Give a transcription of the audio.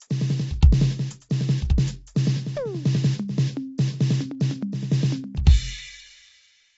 (no speech)